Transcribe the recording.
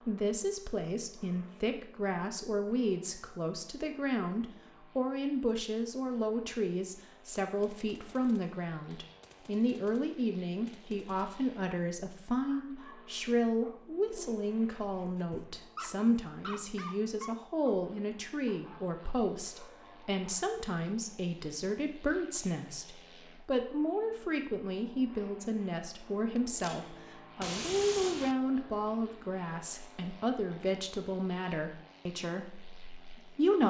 This is placed in thick grass or weeds close to the ground, or in bushes or low trees several feet from the ground. In the early evening, he often utters a fine, shrill, whistling call note. Sometimes he uses a hole in a tree or post, and sometimes a deserted bird's nest. But more frequently, he builds a nest for himself, a little round ball of grass and other vegetable matter. Nature. You know